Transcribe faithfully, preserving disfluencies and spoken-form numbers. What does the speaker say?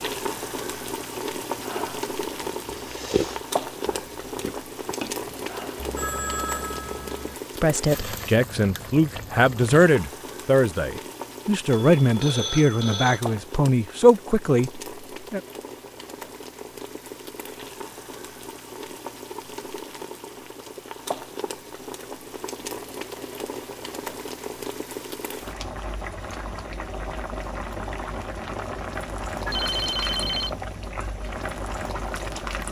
Pressed it. Jex and Fluke have deserted. Thursday. Mister Redmond disappeared from the back of his pony so quickly that...